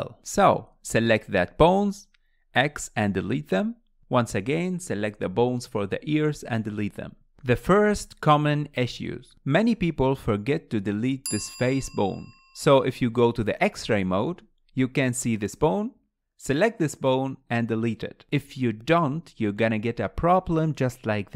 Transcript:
So select that bones, X, and delete them. Once again, select the bones for the ears and delete them. The first common issues. Many people forget to delete this face bone. So if you go to the X-ray mode, you can see this bone. Select this bone and delete it. If you don't, you're gonna get a problem just like